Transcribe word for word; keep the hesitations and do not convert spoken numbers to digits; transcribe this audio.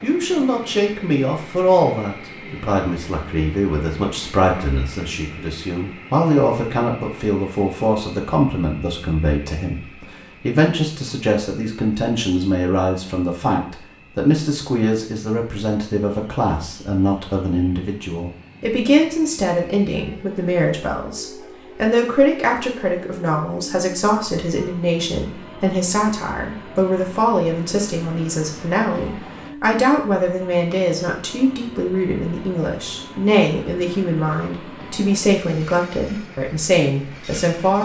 "You shall not shake me off for all that," replied Miss La Creevy, with as much sprightliness as she could assume. While the author cannot but feel the full force of the compliment thus conveyed to him, he ventures to suggest that these contentions may arise from the fact that Mister Squeers is the representative of a class and not of an individual. It begins instead of ending with the marriage bells; and though critic after critic of novels has exhausted his indignation and his satire over the folly of insisting on these as a finale, I doubt whether the demand is not too deeply rooted in the English, nay, in the human mind, to be safely neglected, in saying that so far